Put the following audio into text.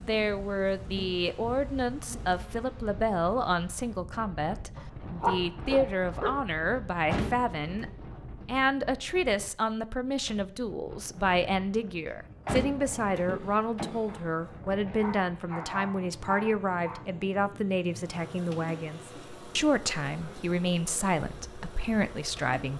There were the Ordnance of Philip le Bel on single combat, the Theatre of Honor by Favin, and a treatise on the permission of duels by Andiguier. Sitting beside her, Ronald told her what had been done from the time when his party arrived and beat off the natives attacking the wagons. For a short time, he remained silent, apparently striving